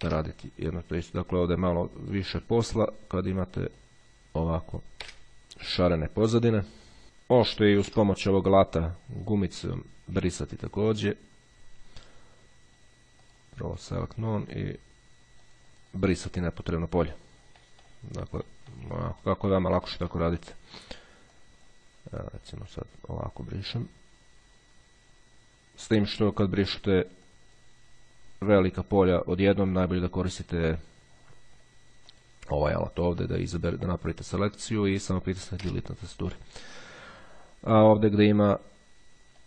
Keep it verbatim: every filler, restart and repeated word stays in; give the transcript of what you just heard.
raditi jedno to isto. Dakle, ovdje je malo više posla kad imate ovako šarene pozadine. Možete i uz pomoć ovog alata gumicom brisati također. Prvo select none i brisati nepotrebno polje. Dakle, kako je vama lakše tako radite. Evo, recimo sad ovako brišem. S tim što kad brišete velika polja odjednom, najbolje da koristite ovaj alat ovdje, da, izaber, da napravite selekciju i samo pritisnete delete na tastaturi. A ovdje gdje ima